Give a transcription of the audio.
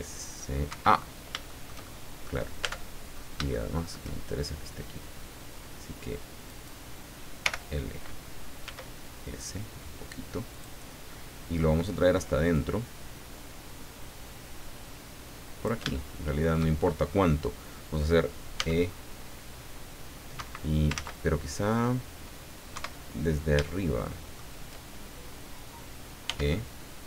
Claro. Y además me interesa que esté aquí. Así que L, S, un poquito. Y lo vamos a traer hasta adentro. Por aquí. En realidad no importa cuánto. Vamos a hacer E. Pero quizá desde arriba. E.